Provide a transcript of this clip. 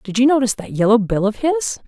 Did you notice that yellow bill of his?